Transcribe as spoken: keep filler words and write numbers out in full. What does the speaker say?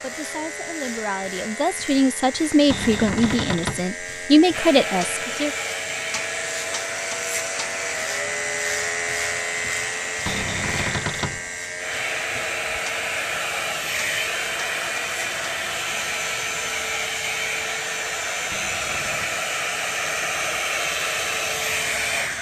But besides the illiberality of thus treating such as may frequently be innocent, you may credit us with your